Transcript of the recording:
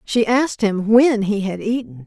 She asked him when he had eaten.